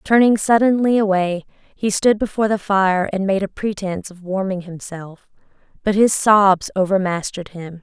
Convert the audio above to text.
Turning suddenly away, he stood before the fire and made a pretense of warming himself, but his sobs overmastered him.